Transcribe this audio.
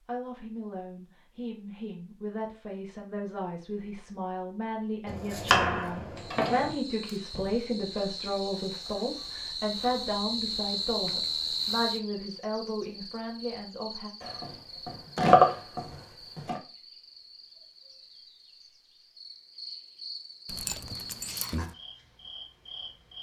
I love him alone, him, with that face and those eyes, with his smile, manly and yet charming. Then he took his place in the first row of the stall and sat down beside Tolhov, nudging with his elbow in friendly and offhand.